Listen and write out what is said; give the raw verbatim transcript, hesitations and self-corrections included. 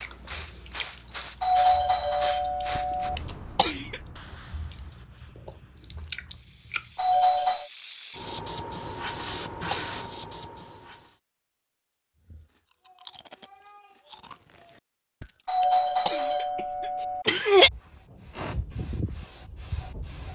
(no speech)